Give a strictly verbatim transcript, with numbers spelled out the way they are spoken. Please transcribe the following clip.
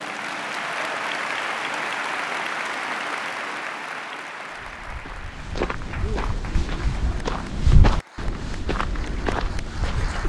(no speech)